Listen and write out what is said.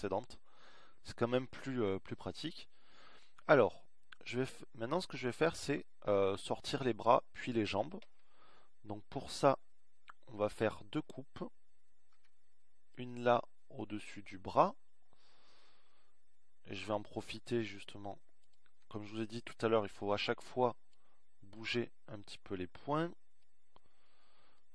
précédente. C'est quand même plus pratique. Alors, maintenant ce que je vais faire, c'est sortir les bras puis les jambes. Donc pour ça, on va faire 2 coupes. Une là au-dessus du bras. Et je vais en profiter justement. Comme je vous ai dit tout à l'heure, il faut à chaque fois bouger un petit peu les points.